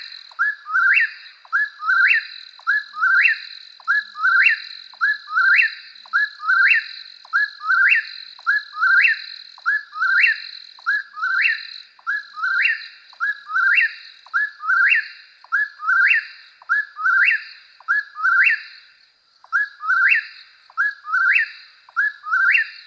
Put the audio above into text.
(no speech)